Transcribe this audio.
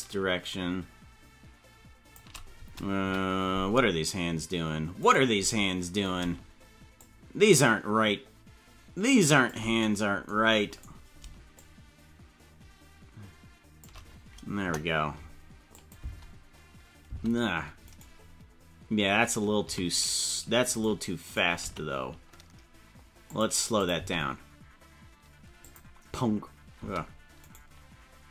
direction. What are these hands doing? What are these hands doing? These aren't right. These hands aren't right. There we go. Nah. Yeah, that's a little too fast though. Let's slow that down. Punk. Ugh.